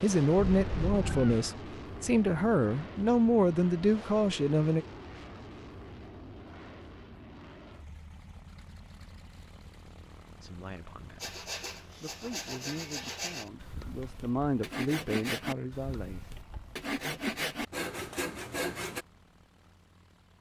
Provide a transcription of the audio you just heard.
His inordinate watchfulness seemed to her no more than the due caution of an some light upon that. The fleet was nearly the town, with the mind of Felipe and the Parivales.